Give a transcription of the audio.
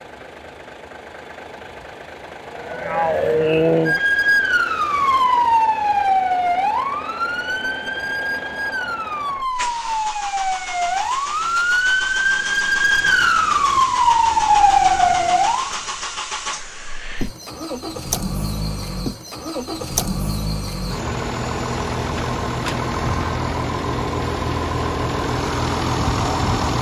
(no speech)